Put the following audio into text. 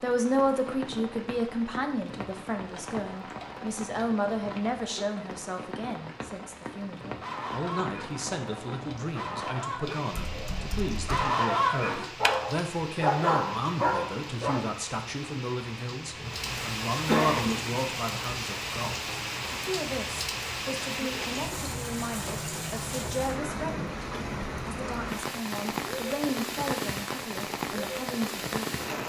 There was no other creature who could be a companion to the friendless girl. Mrs. Ellmother had never shown herself again since the funeral. All night he sendeth little dreams out of Pagana to please the people of earth. Therefore came no man hither to hew that statue from the living hills, and long garden was wrought by the hands of God. To hear this was to be connectedly reminded of Sir Gervas Redwood. As the darkness came on, the rain fell again heavily, and the heavens were deep.